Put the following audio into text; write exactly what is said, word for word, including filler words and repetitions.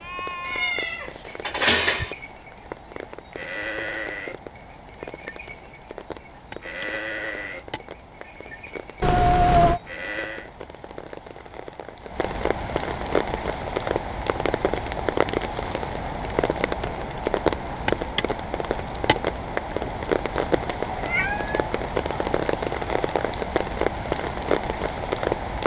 (no speech)